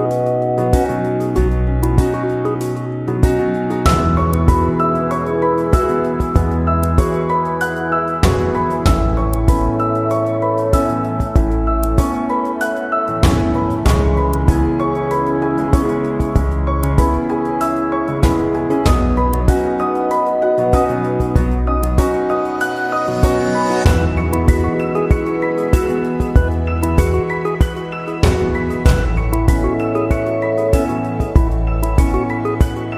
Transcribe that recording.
(no speech)